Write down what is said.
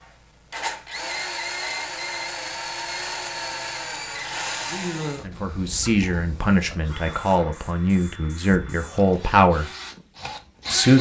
and for whose seizure and punishment I call upon you to exert your whole power. Soothe